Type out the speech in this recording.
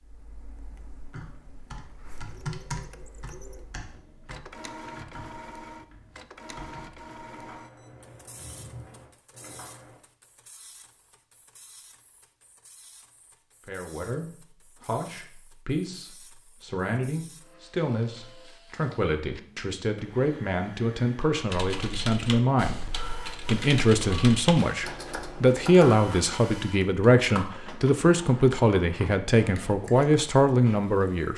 Fair weather, hush, peace, serenity, stillness, tranquility. Interested the great man to attend personally to the sentiment mind. It interested him so much that he allowed this hobby to give a direction to the first complete holiday he had taken for quite a startling number of years.